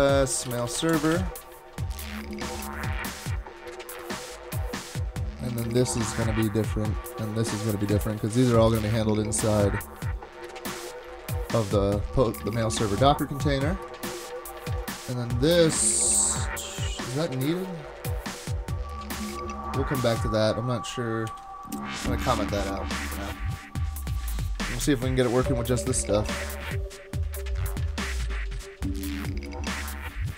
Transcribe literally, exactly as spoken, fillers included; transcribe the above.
Uh, Smail server. And then this is going to be different, and this is going to be different because these are all going to be handled inside of the the mail server Docker container. And then this, is that needed? We'll come back to that. I'm not sure. I'm going to comment that out for now. We'll see if we can get it working with just this stuff.